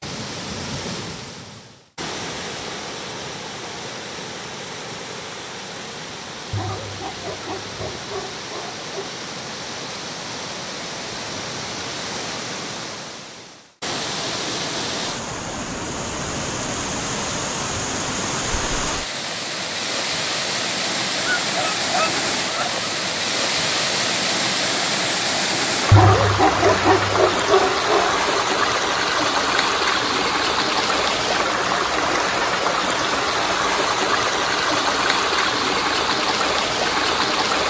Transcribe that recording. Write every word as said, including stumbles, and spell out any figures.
(no speech)